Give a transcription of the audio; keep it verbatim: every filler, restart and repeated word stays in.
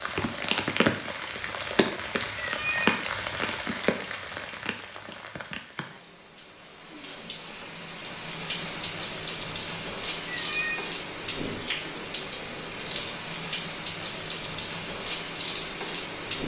(no speech)